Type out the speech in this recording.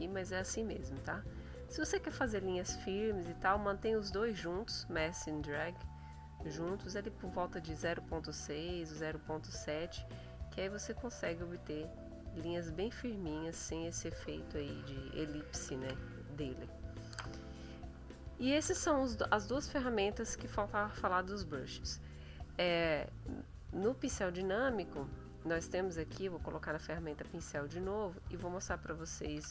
mas é assim mesmo, tá? Se você quer fazer linhas firmes e tal, mantenha os dois juntos, Mass and Drag, juntos ali por volta de 0.6, 0.7, que aí você consegue obter linhas bem firminhas, sem esse efeito aí de elipse, né, dele. E esses são as duas ferramentas que faltava falar dos brushes. No pincel dinâmico, nós temos aqui, vou colocar na ferramenta pincel de novo e vou mostrar para vocês